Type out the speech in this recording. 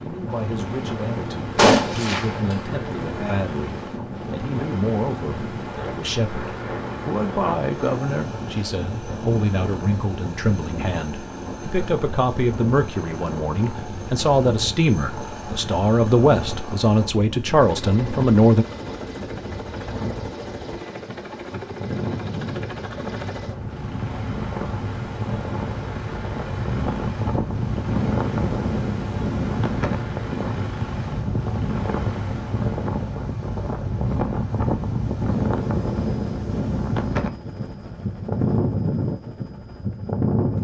By his rigid attitude, he was looking intently at Badly, and he knew, moreover, that it was Shepard. "Good-bye, Governor," she said, holding out a wrinkled and trembling hand. He picked up a copy of the Mercury one morning and saw that a steamer, the Star of the West, was on its way to Charleston from a northern...